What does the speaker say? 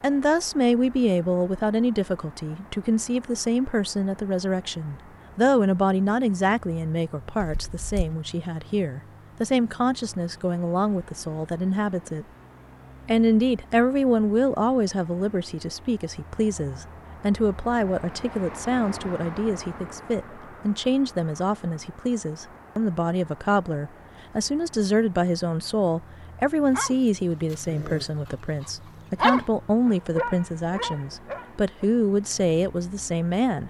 And thus may we be able, without any difficulty, to conceive the same person at the resurrection, though in a body not exactly in make or parts the same which he had here, the same consciousness going along with the soul that inhabits it. And indeed, everyone will always have the liberty to speak as he pleases, and to apply what articulate sounds to what ideas he thinks fit, and change them as often as he pleases. From the body of a cobbler, as soon as deserted by his own soul, everyone sees he would be the same person with the prince, accountable only for the prince's actions. But who would say it was the same man?